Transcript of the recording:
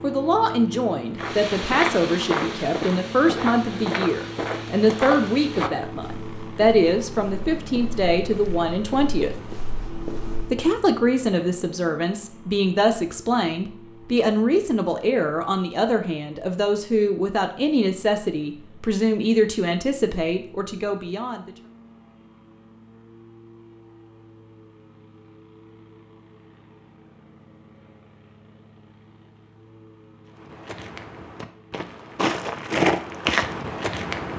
For the law enjoined that the Passover should be kept in the first month of the year, and the third week of that month, that is, from the 15th day to the 21st. The Catholic reason of this observance being thus explained, the unreasonable error, on the other hand, of those who, without any necessity, presume either to anticipate or to go beyond the term.